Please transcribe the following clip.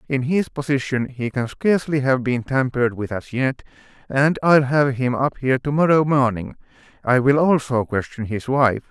In his position he can scarcely have been tampered with as yet, and I'll have him up here tomorrow morning. I will also question his wife.